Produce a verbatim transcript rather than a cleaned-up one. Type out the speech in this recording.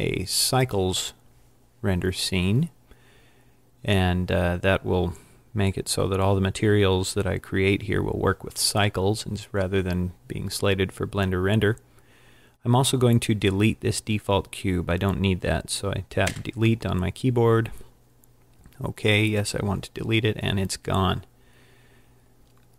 a cycles render scene, and uh, that will make it so that all the materials that I create here will work with cycles and rather than being slated for Blender render. I'm also going to delete this default cube. I don't need that, so I tap delete on my keyboard. Okay, yes, I want to delete it, and it's gone.